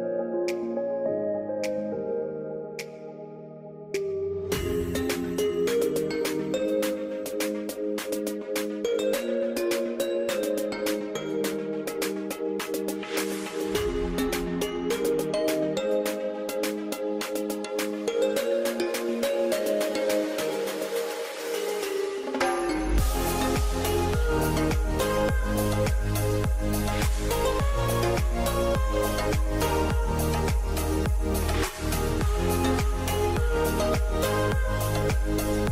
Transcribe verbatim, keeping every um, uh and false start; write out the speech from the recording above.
(no speech)